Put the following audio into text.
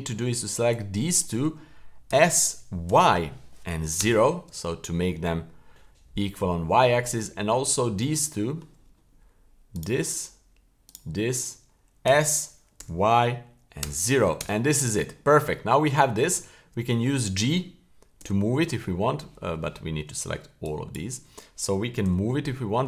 to do is to select these two as y and 0, so to make them equal on y-axis, and also these two, this as y and 0, and this is it. Perfect. Now we have this. We can use G to move it if we want, but we need to select all of these. So we can move it if we want.